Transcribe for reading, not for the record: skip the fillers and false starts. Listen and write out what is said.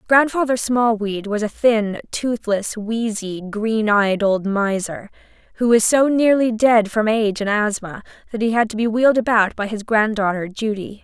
Grandfather Smallweed was a thin, toothless, wheezy, green-eyed old miser, who was so nearly dead from age and asthma that he had to be wheeled about by his granddaughter Judy.